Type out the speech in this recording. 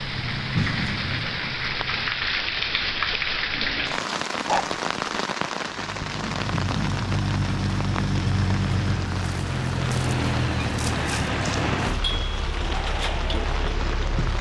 (no speech)